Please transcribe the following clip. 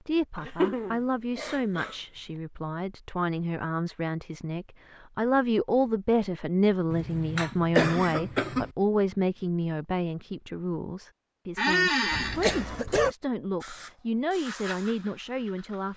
"Dear papa, I love you so much," she replied, twining her arms round his neck. "I love you all the better for never letting me have my own way, but always making me obey and keep to rules." His hand. "Please don't look. You know you said I need not show you until after